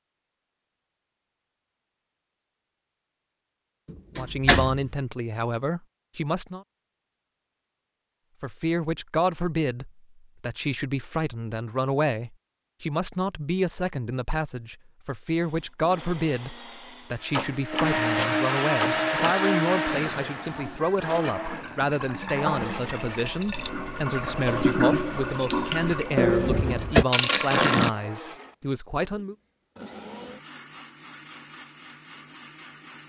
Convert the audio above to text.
Watching Yvonne intently, however, she must not, for fear which God forbid, that she should be frightened and run away. She must not be a second in the passage, for fear which God forbid, that she should be frightened and run away. If I were in your place, I should simply throw it all up, rather than stay on in such a position, answered Smerdyakoff, with the most candid air, looking at Yvonne's flashing eyes. He was quite unmoved.